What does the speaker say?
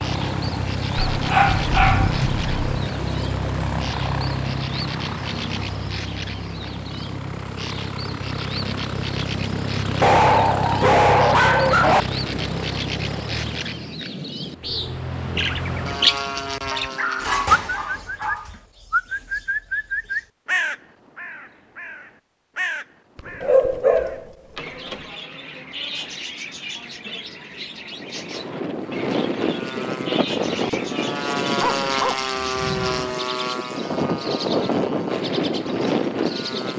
(no speech)